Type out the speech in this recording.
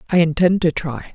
I intend to try.